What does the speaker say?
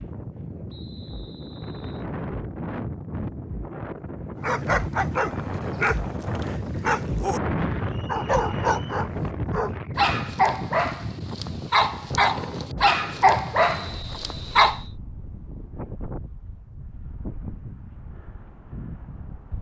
(no speech)